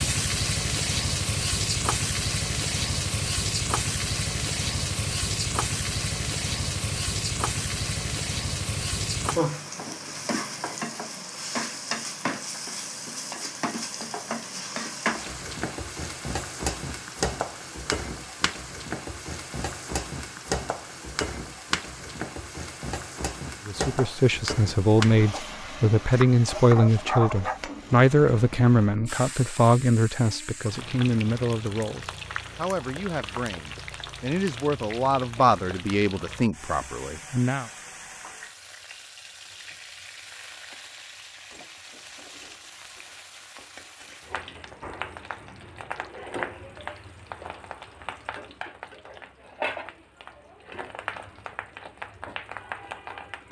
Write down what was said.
The superstitiousness of old maids, or the petting and spoiling of children. Neither of the cameramen caught the fog in their test because it came in the middle of the rolls. However, you have brains, and it is worth a lot of bother to be able to think properly. And now...